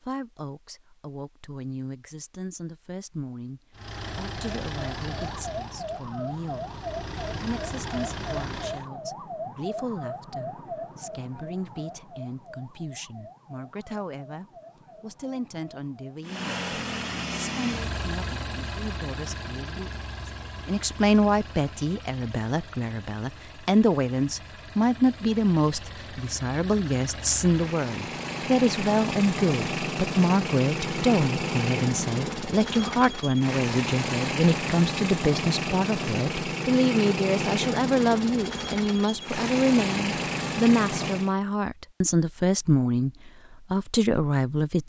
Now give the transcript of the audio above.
Five Oaks awoke to a new existence on the first morning after the arrival of its guest from New York, an existence of wild shouts, gleeful laughter, scampering feet, and confusion. Margaret, however, was still intent on divvying her daughter's and explain why Patty, Arabella, Clarabella, and the Whalens might not be the most desirable guests in the world. That is well and good, but Margaret, don't, for heaven's sake, let your heart run away with your head when it comes to the business part of it. Believe me, dearest, I shall ever love you, and you must forever remain the master of my heart. On the first morning after the arrival of its